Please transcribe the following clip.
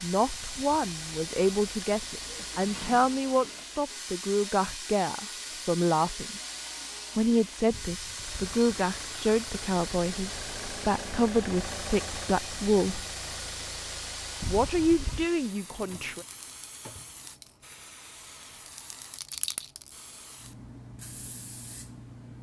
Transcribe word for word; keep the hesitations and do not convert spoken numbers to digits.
Not one was able to guess it, and tell me what stopped the Gruagach from laughing. When he had said this, the Gruagach showed the cowboy his back covered with thick black wool. "What are you doing, you contra-"